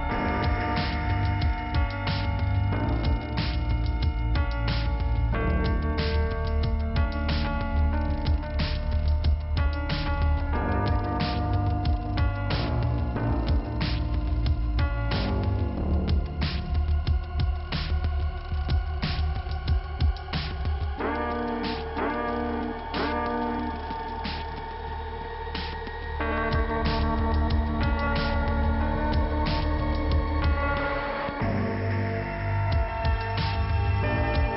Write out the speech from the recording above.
(no speech)